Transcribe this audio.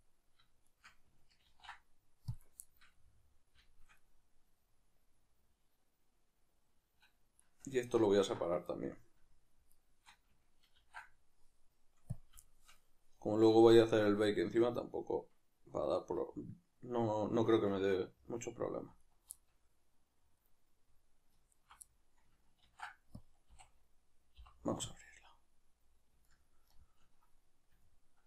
Y esto lo voy a separar también. Como luego voy a hacer el bake encima, tampoco va a dar no creo que me dé mucho problema. Vamos a abrirla.